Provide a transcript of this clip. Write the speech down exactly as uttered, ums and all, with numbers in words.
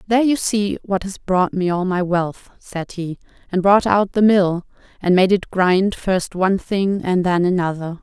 "There you see what has brought me all my wealth," said he, and brought out the mill, and made it grind first one thing and then another.